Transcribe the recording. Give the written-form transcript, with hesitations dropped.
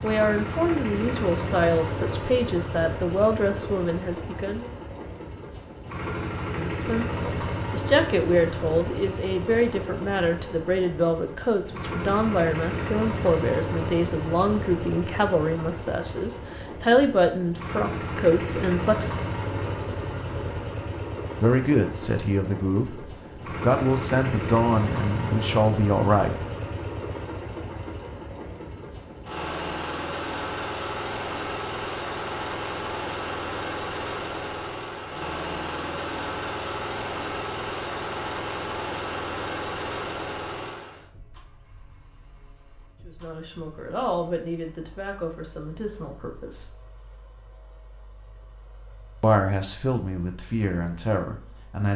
We are informed in the usual style of such pages that the well-dressed woman has begun announcements. This jacket, we are told, is a very different matter to the braided velvet coats which were donned by our masculine forebears in the days of long drooping cavalry moustaches, tightly buttoned frock coats, and flexible. "Very good," said he of the Grove. "God will send the dawn and we shall be all right." She was not a smoker at all, but needed the tobacco for some medicinal purpose. "Fire has filled me with fear and terror, and I